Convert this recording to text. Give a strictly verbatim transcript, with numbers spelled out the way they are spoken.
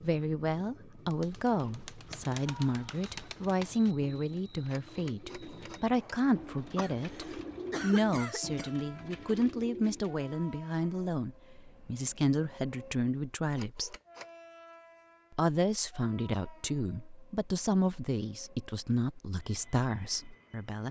"Very well, I will go," sighed Margaret, rising wearily to her feet. "But I can't forget it." No, certainly we couldn't leave Mr. Whalen behind alone. Missus Kendall had returned with dry lips. Others found it out too, but to some of these it was not lucky stars. Arabella